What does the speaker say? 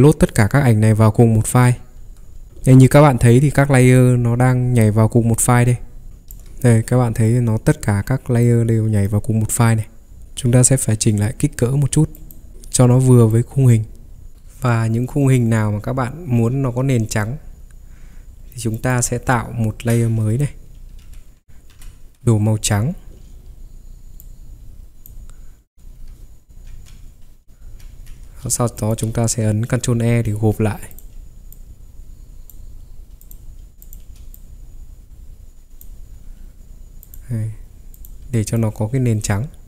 load tất cả các ảnh này vào cùng một file. Như các bạn thấy thì các layer nó đang nhảy vào cùng một file đây. Đây các bạn thấy nó tất cả các layer đều nhảy vào cùng một file này. Chúng ta sẽ phải chỉnh lại kích cỡ một chút cho nó vừa với khung hình. Và những khung hình nào mà các bạn muốn nó có nền trắng thì chúng ta sẽ tạo một layer mới này. Đồ màu trắng. Sau đó chúng ta sẽ ấn Ctrl E để gộp lại. Đây, để cho nó có cái nền trắng.